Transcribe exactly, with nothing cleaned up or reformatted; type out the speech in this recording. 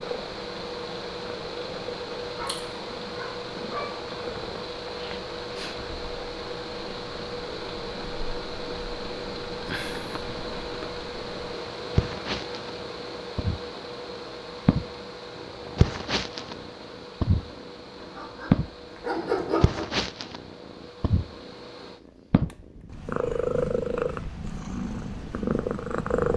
(no speech)